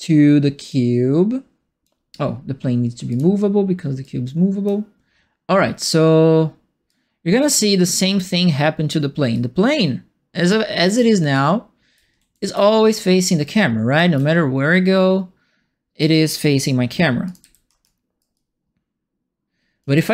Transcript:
to the cube. Oh, the plane needs to be movable because the cube's movable. All right, so you're gonna see the same thing happen to the plane. The plane, as it is now, is always facing the camera, right? No matter where I go, it is facing my camera. But if